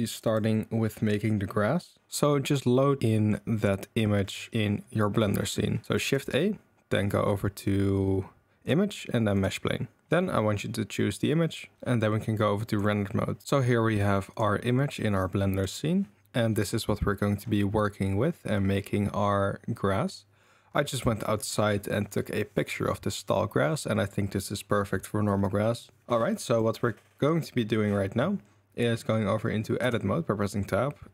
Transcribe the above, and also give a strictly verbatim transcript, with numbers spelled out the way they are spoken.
starting with making the grass. So just load in that image in your Blender scene. So Shift A, then go over to Image and then Mesh Plane. Then I want you to choose the image and then we can go over to rendered mode. So here we have our image in our Blender scene. And this is what we're going to be working with and making our grass. I just went outside and took a picture of this tall grass, and I think this is perfect for normal grass. Alright, so what we're going to be doing right now is going over into edit mode by pressing tab